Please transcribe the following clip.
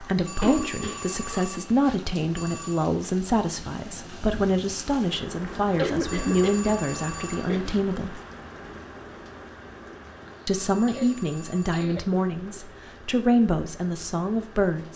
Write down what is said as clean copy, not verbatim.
And of poetry the success is not attained when it lulls and satisfies, but when it astonishes and fires us with new endeavors after the unattainable. To summer evenings and diamond mornings, to rainbows and the song of birds,